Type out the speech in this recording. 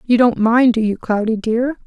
You don't mind, do you, Cloudy dear?